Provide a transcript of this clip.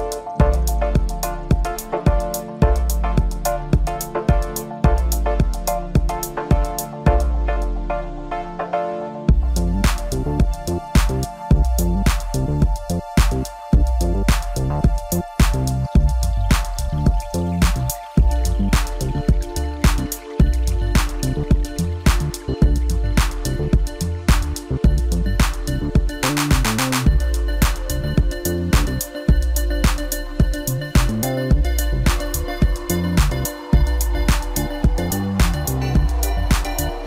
(no speech)